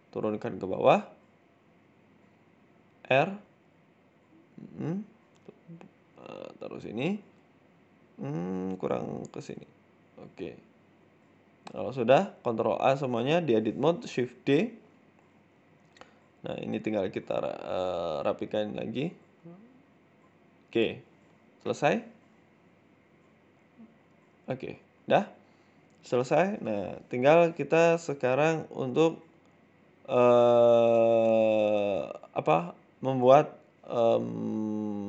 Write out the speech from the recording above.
turunkan ke bawah. R. Taruh sini. Kurang ke sini. Oke. Kalau sudah, Ctrl A semuanya di edit mode, Shift D. Nah, ini tinggal kita rapikan lagi. Oke. Selesai. Oke, dah. Selesai. Nah, tinggal kita sekarang untuk membuat